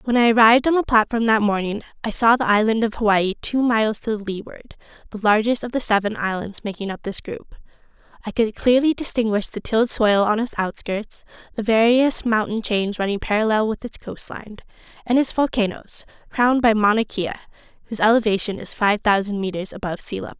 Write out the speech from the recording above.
When I arrived on the platform that morning, I saw the island of Hawaii 2 miles to the leeward, the largest of the 7 islands making up this group. I could clearly distinguish the tilled soil on its outskirts, the various mountain chains running parallel with its coastline, and its volcanoes, crowned by Mauna Kea, whose elevation is 5,000 meters above sea level.